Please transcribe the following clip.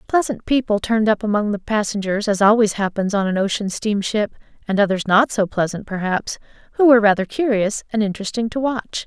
Pleasant people turned up among the passengers, as always happens on an ocean steamship, and others not so pleasant perhaps, who were rather curious and interesting to watch.